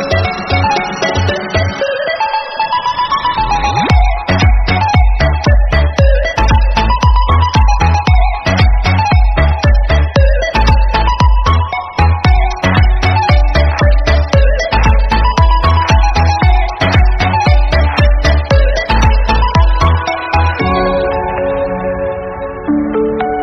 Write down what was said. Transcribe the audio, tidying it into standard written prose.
(no speech)